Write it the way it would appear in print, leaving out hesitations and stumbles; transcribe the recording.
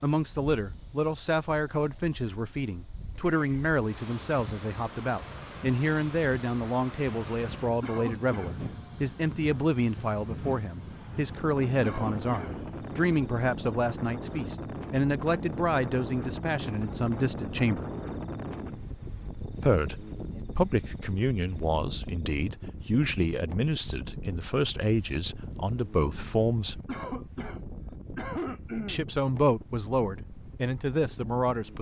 Amongst the litter, little sapphire-colored finches were feeding, twittering merrily to themselves as they hopped about. And here and there down the long tables lay a sprawled, belated reveler, his empty oblivion file before him, his curly head upon his arm, dreaming perhaps of last night's feast, and a neglected bride dozing dispassionate in some distant chamber. 3rd. Public communion was, indeed, usually administered in the first ages under both forms. The ship's own boat was lowered, and into this the marauders put